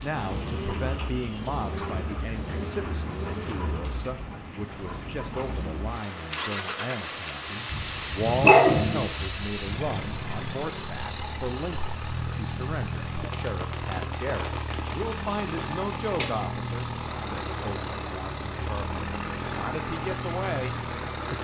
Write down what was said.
Now, to prevent being mobbed by the angry citizens of Tularosa, which was just over the line in Ana County, Wall and helpers made a run on horseback for Lincoln to surrender to Sheriff Pat Garrett. "You'll find it's no joke, officer," said Cody Clark. "Not if he gets away."